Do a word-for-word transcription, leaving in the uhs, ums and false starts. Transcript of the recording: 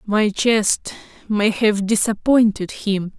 My chest may have disappointed him,